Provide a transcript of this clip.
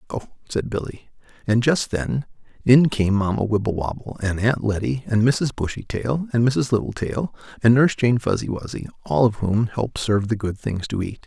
"Oh," said Billy. And just then in came Mamma Wibblewobble and Aunt Letty and Mrs. Bushytail and Mrs. Littletail and Nurse Jane Fuzzy Wuzzy, all of whom helped serve the good things to eat.